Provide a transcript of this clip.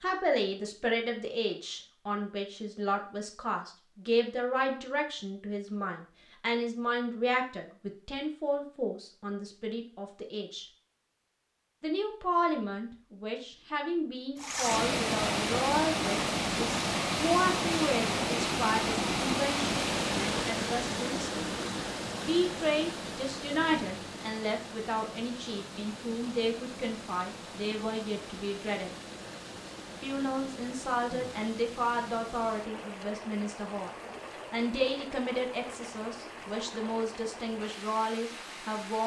Happily, the spirit of the age on which his lot was cast gave the right direction to his mind, and his mind reacted with tenfold force on the spirit of the age. The new Parliament, which, having been called without royal writ, was more acting ready to despite its convention and adverse ministry, betrayed, disunited, and left without any chief in whom they could confide, they were yet to be dreaded. Huguenots insulted and defied the authority of Westminster Hall, and daily committed excesses which the most distinguished royalists have